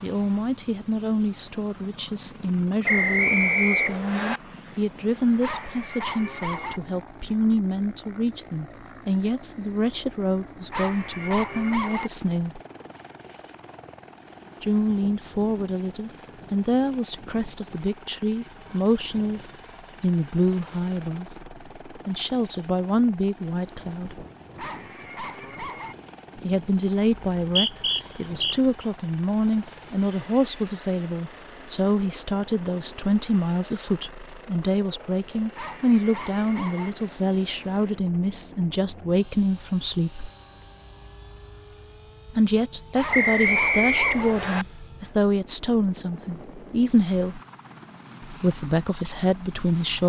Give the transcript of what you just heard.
The Almighty had not only stored riches immeasurable in the hills behind him, he had driven this passage himself to help puny men to reach them, and yet the wretched road was going toward them like a snail. June leaned forward a little, and there was the crest of the big tree, motionless in the blue high above, and sheltered by one big white cloud. He had been delayed by a wreck. It was 2 o'clock in the morning, and not a horse was available, so he started those 20 miles afoot, and day was breaking when he looked down on the little valley shrouded in mist and just wakening from sleep. And yet everybody had dashed toward him as though he had stolen something, even Hale, with the back of his head between his shoulders.